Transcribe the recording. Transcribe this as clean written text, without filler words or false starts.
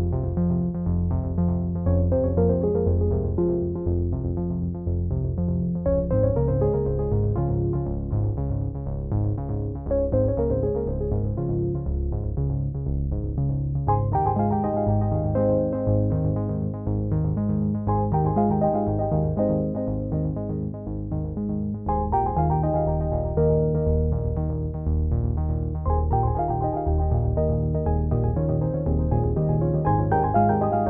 (no speech)